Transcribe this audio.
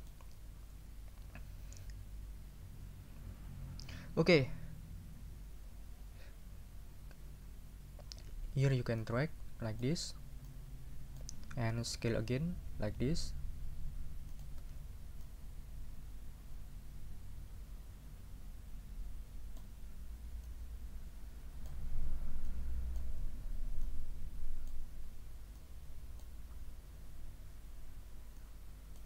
Okay, here you can drag like this and scale again like this.